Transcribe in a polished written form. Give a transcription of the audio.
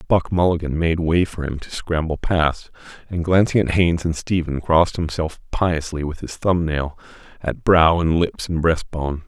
Buck Mulligan made way for him to scramble past, and glancing at Haines and Stephen, crossed himself piously with his thumbnail at brow and lips and breastbone.